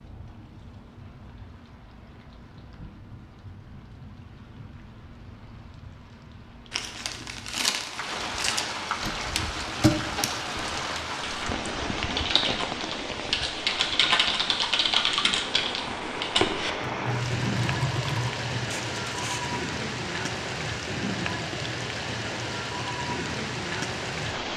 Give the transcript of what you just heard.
(no speech)